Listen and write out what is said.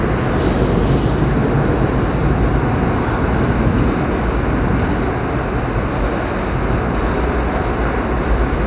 (no speech)